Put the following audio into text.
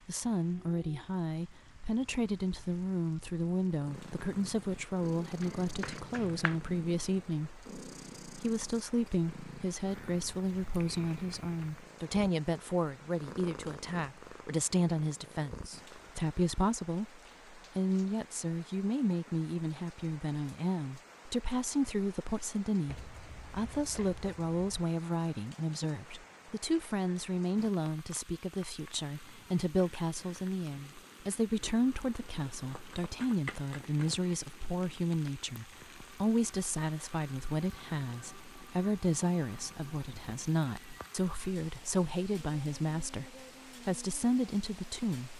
The sun, already high, penetrated into the room through the window, the curtains of which Raoul had neglected to close on the previous evening. He was still sleeping, his head gracefully reposing on his arm. D'Artagnan bent forward, ready either to attack or to stand on his defense. Happy as possible. And yet, sir, you may make me even happier than I am. After passing through the Pont Saint-Denis, Athos looked at Raoul's way of riding and observed. The two friends remained alone to speak of the future and to build castles in the air. As they returned toward the castle, D'Artagnan thought of the miseries of poor human nature, always dissatisfied with what it has, ever desirous of what it has not, so feared, so hated by his master, has descended into the tomb